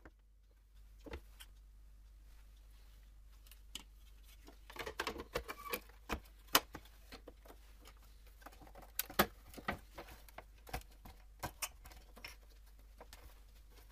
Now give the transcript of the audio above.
(no speech)